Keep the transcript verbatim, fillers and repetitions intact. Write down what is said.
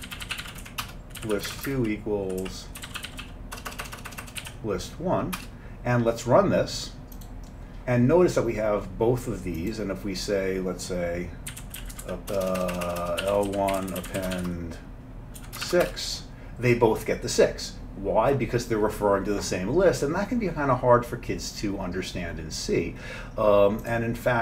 list two equals list one. And let's run this. And notice that we have both of these. And if we say, let's say, uh, L one append six, they both get the six. Why? Because they're referring to the same list, and that can be kind of hard for kids to understand and see. Um, and in fact,